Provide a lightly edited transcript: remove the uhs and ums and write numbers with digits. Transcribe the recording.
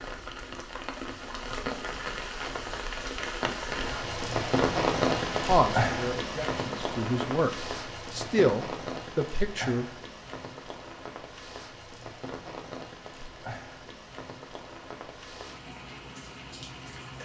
Pause for objections to his work. Still, the picture